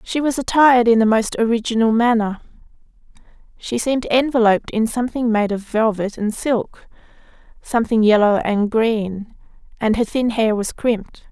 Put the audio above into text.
She was attired in the most original manner. She seemed enveloped in something made of velvet and silk, something yellow and green, and her thin hair was crimped.